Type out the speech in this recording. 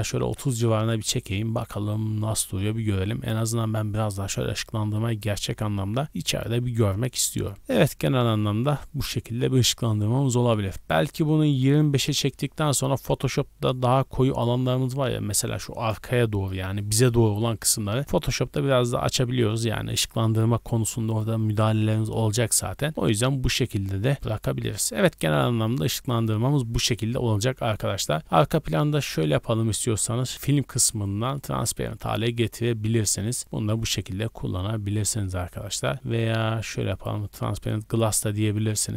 Şöyle 30 civarına bir çekeyim. Bakalım nasıl duruyor bir görelim. En azından ben biraz daha şöyle ışıklandırmayı gerçek anlamda içeride bir görmek istiyorum. Evet, genel anlamda bu şekilde bir ışıklandırmamız olabilir. Belki bunu 25'e çektikten sonra Photoshop'ta daha koyu alanlarımız var ya, mesela şu arkaya doğru, yani bize doğru olan kısımları Photoshop'ta biraz da açabiliyoruz. Yani ışıklandırma konusunda orada müdahalelerimiz olacak zaten. O yüzden bu şekilde de bırakabiliriz. Evet, genel anlamda ışıklandırmamız bu şekilde olacak arkadaşlar. Arka planda şöyle yapalım istiyorsanız, film kısmından transparent hale getirebilirsiniz. Bunu da bu şekilde kullanabilirsiniz arkadaşlar. Veya şöyle yapalım, transparent glass da diyebilirsiniz.